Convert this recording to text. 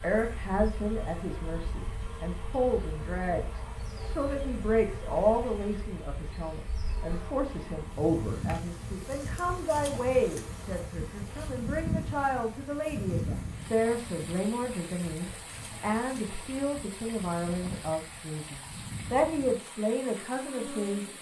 Eric has him at his mercy, and pulls and drags, so that he breaks all the lacing of his helmet, and forces him over at his feet. Then come thy way, said Sir Tristram, and bring the child to the lady again. There Sir Blamor de Ganys and appealed the King of Ireland of treason, that he had slain a cousin of his